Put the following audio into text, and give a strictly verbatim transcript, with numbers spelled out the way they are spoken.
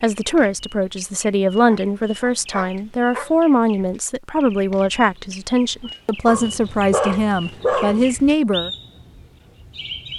As the tourist approaches the City of London for the first time, there are four monuments that probably will attract his attention. A pleasant surprise to him, but his neighbor